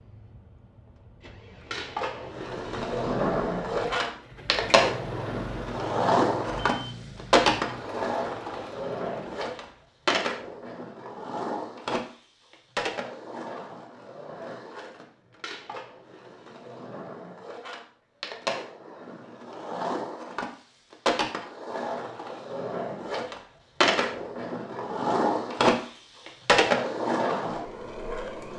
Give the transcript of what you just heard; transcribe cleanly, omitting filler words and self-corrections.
(no speech)